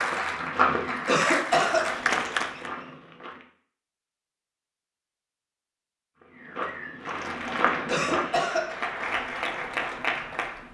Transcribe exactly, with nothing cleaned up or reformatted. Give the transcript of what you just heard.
(no speech)